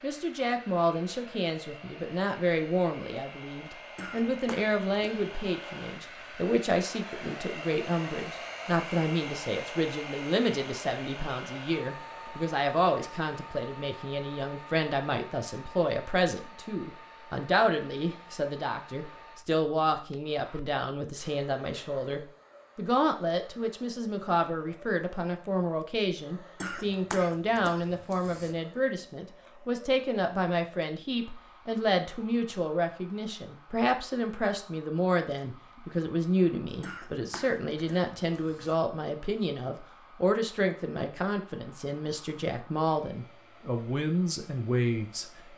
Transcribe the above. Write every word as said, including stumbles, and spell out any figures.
Mister Jack Maldon shook hands with me, but not very warmly, I believed, and with an air of languid patronage, at which I secretly took great umbrage. Not that I mean to say it's rigidly limited to seventy pounds a year, because I have always contemplated making any young friend I might thus employ a present too. "Undoubtedly," said the doctor, still walking me up and down with his hand on my shoulder, the gauntlet to which Missus Micawber referred upon a former occasion, being thrown down in the form of an advertisement, was taken up by my friend Heep, and led to mutual recognition. Perhaps it impressed me the more then, because it was new to me, but it certainly did not tend to exalt my opinion of, or to strengthen my confidence in, Mister Jack Maldon. Of winds and waves